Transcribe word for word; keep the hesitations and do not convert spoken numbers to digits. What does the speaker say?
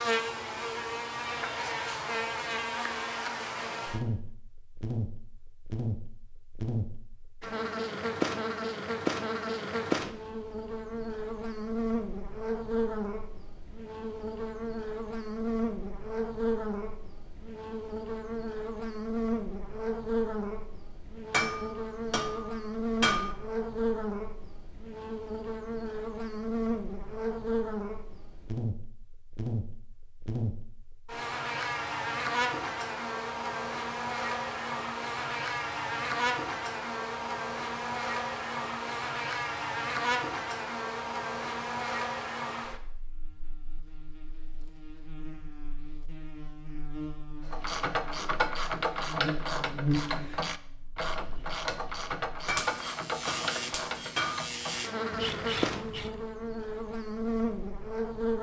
(no speech)